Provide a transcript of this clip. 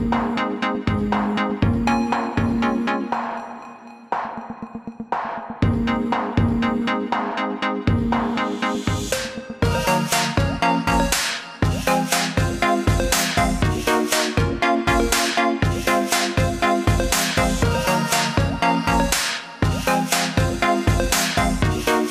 (no speech)